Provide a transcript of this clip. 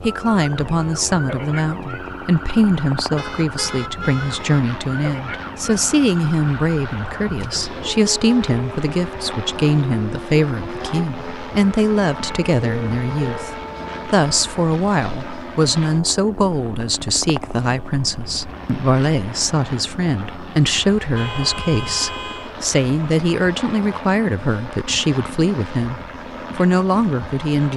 He climbed upon the summit of the mountain, and pained himself grievously to bring his journey to an end. So seeing him brave and courteous, she esteemed him for the gifts which gained him the favor of the king, and they loved together in their youth. Thus, for a while, was none so bold as to seek the high princess. Varlet sought his friend, and showed her his case, saying that he urgently required of her that she would flee with him, for no longer could he endure